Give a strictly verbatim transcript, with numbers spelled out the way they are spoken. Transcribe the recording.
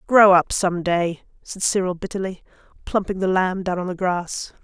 "Grow up some day," said Cyril bitterly, plumping the lamb down on the grass.